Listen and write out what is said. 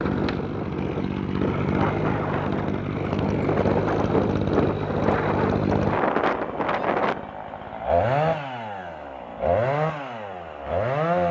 (no speech)